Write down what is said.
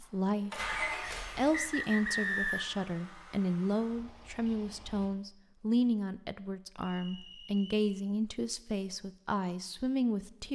life. Elsie answered with a shudder, and in low, tremulous tones, leaning on Edward's arm and gazing into his face with eyes swimming with tears.